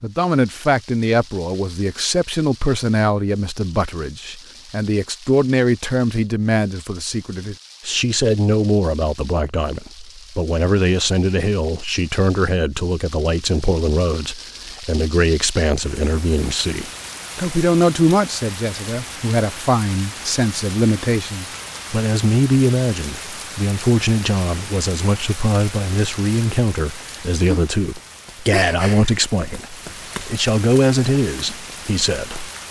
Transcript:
The dominant fact in the uproar was the exceptional personality of Mr. Butteridge and the extraordinary terms he demanded for the secret of it. She said no more about the Black Diamond, but whenever they ascended a hill, she turned her head to look at the lights in Portland Roads and the gray expanse of intervening city. Hope we don't know too much, said Jessica, who had a fine sense of limitation. But as may be imagined, the unfortunate John was as much surprised by this re-encounter as the other two. "Gad, I won't explain. It shall go as it is," he said.